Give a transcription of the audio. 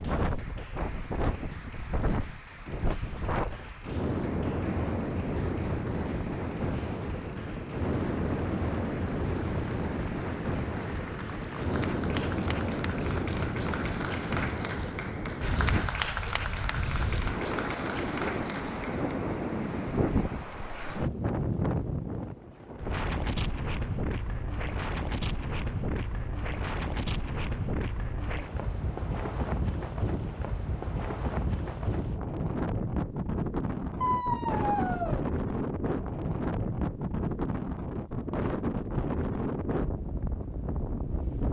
(no speech)